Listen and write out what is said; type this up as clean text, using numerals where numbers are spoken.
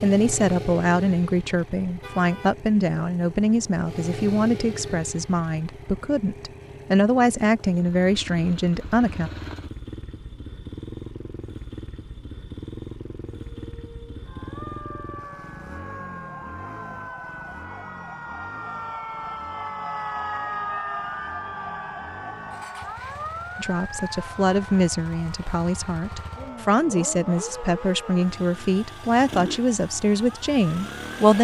And then he set up a loud and angry chirping, flying up and down and opening his mouth as if he wanted to express his mind, but couldn't, and otherwise acting in a very strange and unaccountable. Dropped such a flood of misery into Polly's heart. "Phronsie," said Mrs. Pepper, springing to her feet. "Why, I thought you was upstairs with Jane." "Well, then